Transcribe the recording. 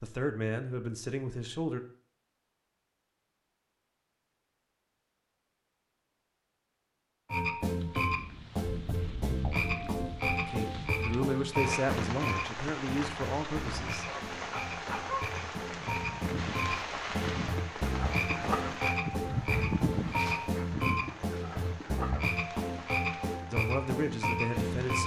The third man, who had been sitting with his shoulder... The room in which they sat was large, apparently used for all purposes. Though one of the ridges that they had defended